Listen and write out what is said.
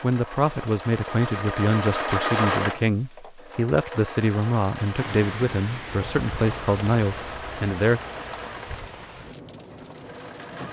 When the prophet was made acquainted with the unjust proceedings of the king, he left the city Ramah and took David with him for a certain place called Naioth, and there